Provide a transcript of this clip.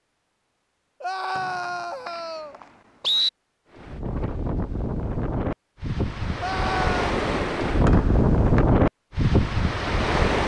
(no speech)